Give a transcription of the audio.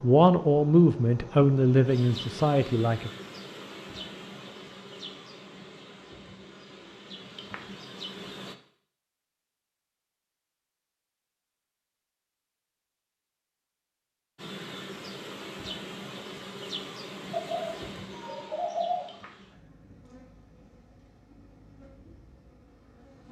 one or movement only living in society like a